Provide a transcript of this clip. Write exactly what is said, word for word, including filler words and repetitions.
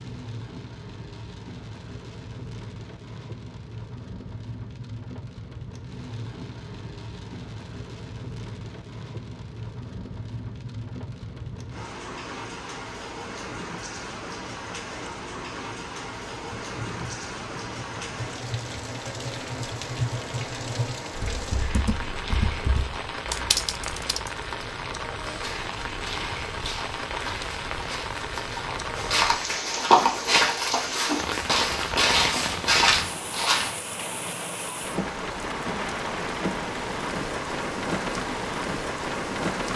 (no speech)